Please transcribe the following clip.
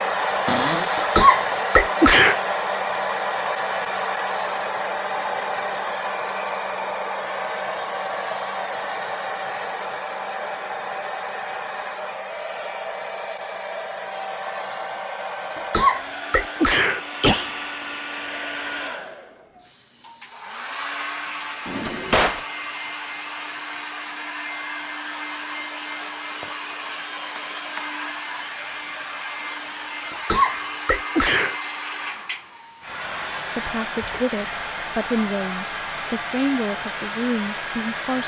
The passage with it, but in vain, the framework of the room being far